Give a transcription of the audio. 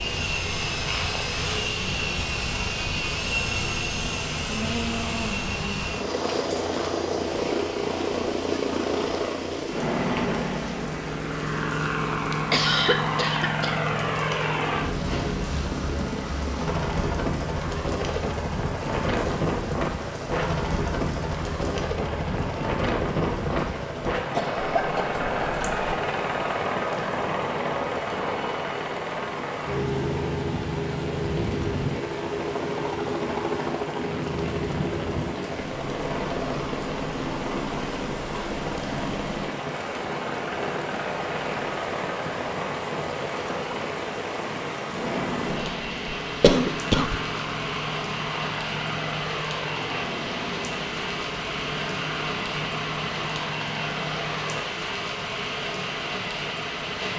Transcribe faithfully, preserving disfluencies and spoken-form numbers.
(no speech)